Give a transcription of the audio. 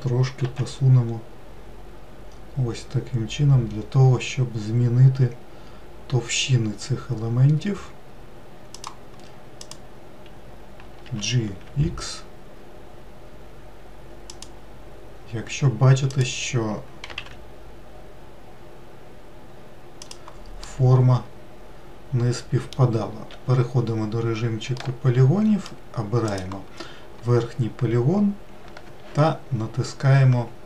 трошки посунемо ось таким чином, для того, щоб змінити товщини цих елементів. GX. Якщо бачите, що форма не співпадала, переходимо до режимчику полігонів, обираємо верхній полігон та натискаємо